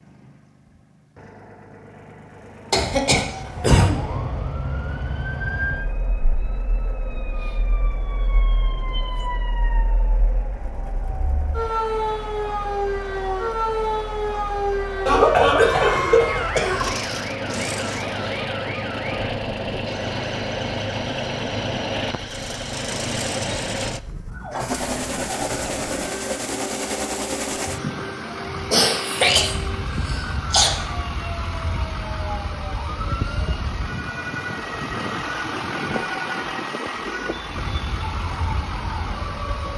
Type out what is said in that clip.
(no speech)